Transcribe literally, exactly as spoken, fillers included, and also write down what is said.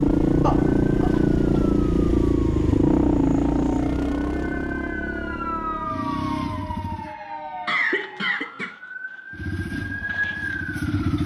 (no speech)